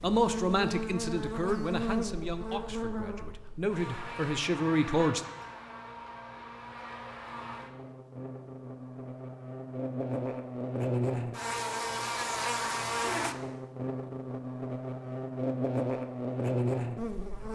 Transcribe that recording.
A most romantic incident occurred when a handsome young Oxford graduate, noted for his chivalry towards